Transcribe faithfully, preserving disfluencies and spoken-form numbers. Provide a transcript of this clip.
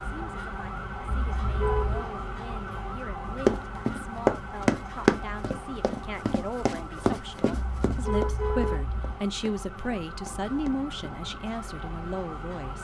His lips quivered, and she was a prey to sudden emotion as she answered in a low voice.